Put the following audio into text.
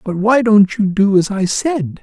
But why don't you do as I said?